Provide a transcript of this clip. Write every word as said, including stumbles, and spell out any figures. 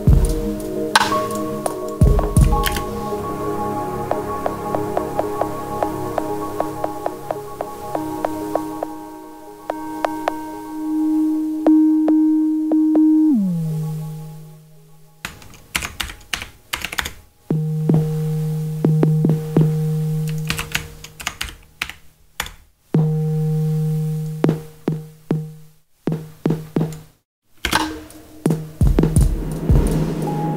(no speech)